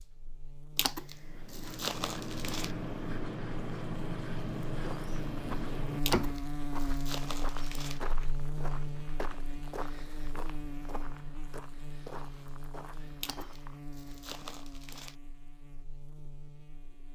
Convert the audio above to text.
(no speech)